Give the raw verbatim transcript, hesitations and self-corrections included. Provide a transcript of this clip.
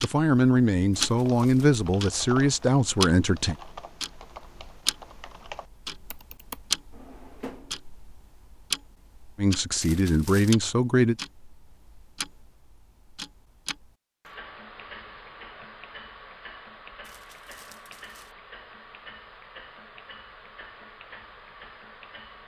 The fireman remained so long invisible that serious doubts were entertained. Succeeded in braving so great a